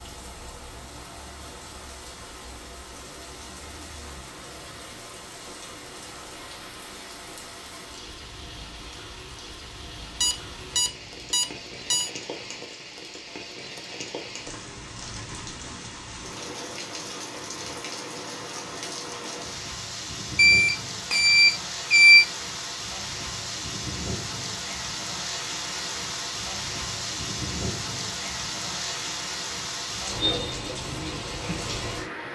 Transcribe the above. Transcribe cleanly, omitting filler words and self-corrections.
(no speech)